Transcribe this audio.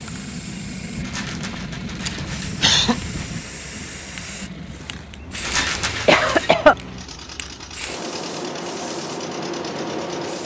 (no speech)